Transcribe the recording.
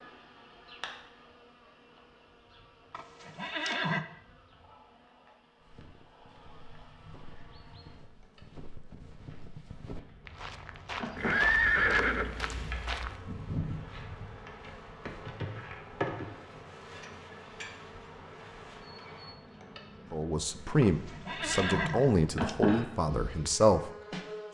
Was supreme, subject only to the Holy Father himself.